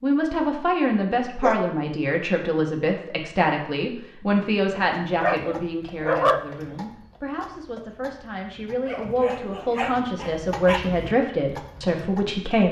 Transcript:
We must have a fire in the best parlor, my dear, chirped Elizabeth ecstatically, when Theo's hat and jacket were being carried out of the room. Perhaps this was the first time she really awoke to a full consciousness of where she had drifted, for which he came.